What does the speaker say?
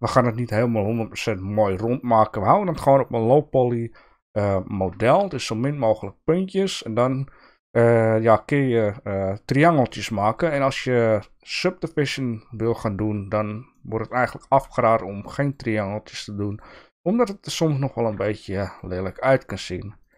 We gaan het niet helemaal 100% mooi rondmaken. We houden het gewoon op een low poly model. Dus zo min mogelijk puntjes. En dan kun je triangeltjes maken. En als je subdivision wil gaan doen, dan wordt het eigenlijk afgeraden om geen triangeltjes te doen. Omdat het er soms nog wel een beetje lelijk uit kan zien.